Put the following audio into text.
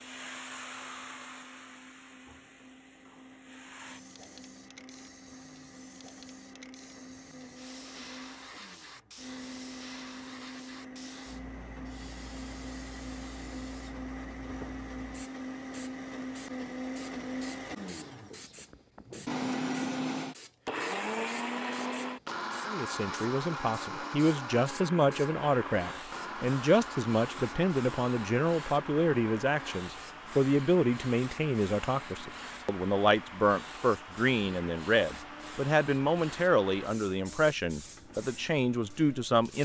Century was impossible. He was just as much of an autocrat, and just as much dependent upon the general popularity of his actions for the ability to maintain his autocracy. When the lights burnt first green and then red, but had been momentarily under the impression that the change was due to some